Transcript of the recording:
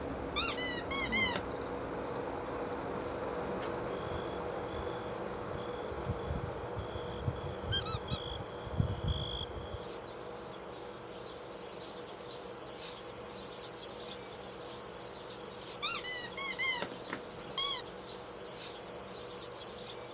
(no speech)